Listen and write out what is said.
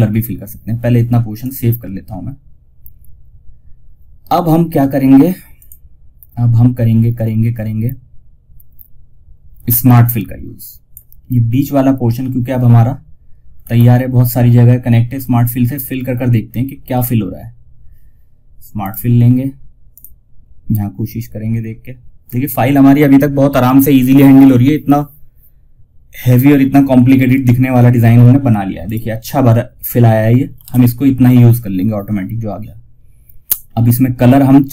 भी फिल कर सकते हैं। पहले इतना पोर्शन सेव कर लेता हूं मैं। अब हम क्या करेंगे, अब हम करेंगे स्मार्ट फिल का यूज। ये बीच वाला पोर्शन क्योंकि अब हमारा तैयार है, बहुत सारी जगह कनेक्ट है, स्मार्ट फिल से फिल कर देखते हैं कि क्या फिल हो रहा है। स्मार्ट फिल लेंगे, यहाँ कोशिश करेंगे देख के। देखिए फाइल हमारी अभी तक बहुत आराम से इजीली हैंडल हो रही है। इतना हैवी और इतना कॉम्प्लिकेटेड दिखने वाला डिजाइन उन्होंने बना लिया है। देखिए अच्छा बड़ा फिल आया है ये, हम इसको इतना ही यूज कर लेंगे ऑटोमेटिक जो आ गया। अब इसमें कलर हम